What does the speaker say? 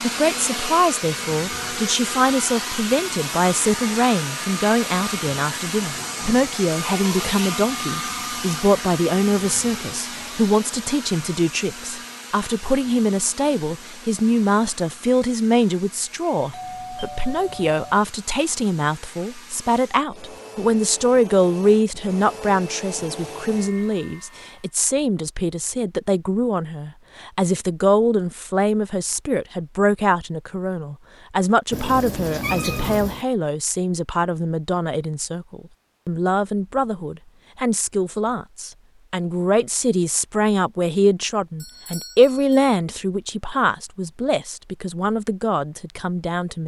With great surprise, therefore, did she find herself prevented by a settled rain from going out again after dinner. Pinocchio, having become a donkey, is bought by the owner of a circus, who wants to teach him to do tricks. After putting him in a stable, his new master filled his manger with straw, but Pinocchio, after tasting a mouthful, spat it out. But when the story girl wreathed her nut-brown tresses with crimson leaves, it seemed, as Peter said, that they grew on her, as if the gold and flame of her spirit had broke out in a coronal, as much a part of her as the pale halo seems a part of the Madonna it encircled. Love and brotherhood, and skilful arts, and great cities sprang up where he had trodden, and every land through which he passed was blessed because one of the gods had come down to